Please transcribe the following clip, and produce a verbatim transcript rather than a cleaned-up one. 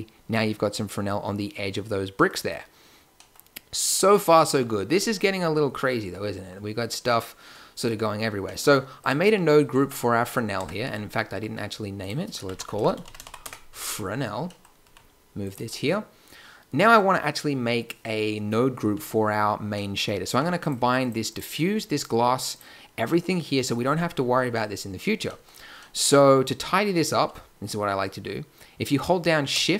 Now you've got some Fresnel on the edge of those bricks there. So far, so good. This is getting a little crazy though, isn't it? We've got stuff sort of going everywhere. So I made a node group for our Fresnel here, and in fact, I didn't actually name it, so let's call it Fresnel. Move this here. Now I want to actually make a node group for our main shader. So I'm going to combine this diffuse, this gloss, everything here, so we don't have to worry about this in the future. So to tidy this up, this is what I like to do. If you hold down Shift